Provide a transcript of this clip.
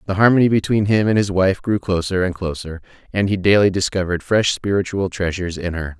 The harmony between him and his wife grew closer and closer, and he daily discovered fresh spiritual treasures in her.